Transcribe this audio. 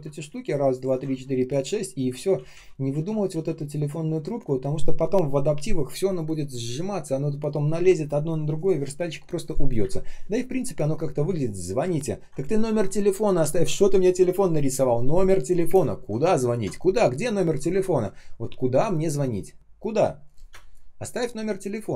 эти штуки, 1, 2, 3, 4, 5, 6, и все, не выдумывать вот эту телефонную трубку, потому что потом в адаптивах все оно будет сжиматься, оно потом налезет одно на другое, верстальщик просто убьется. Да и в принципе оно как-то выглядит, звоните. Так ты номер телефона оставь, что ты мне телефон нарисовал, номер телефона, куда звонить, куда, где номер телефона, вот куда мне звонить, куда, оставь номер телефона.